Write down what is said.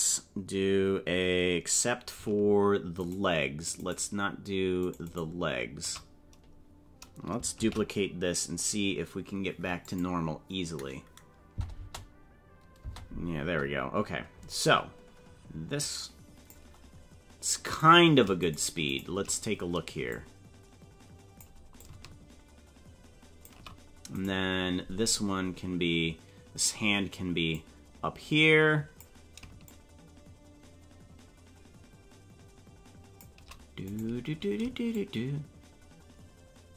do a, except for the legs. Let's not do the legs. Let's duplicate this and see if we can get back to normal easily. Yeah, there we go. Okay, so this is kind of a good speed. Let's take a look here. And then this one can be, this hand can be up here.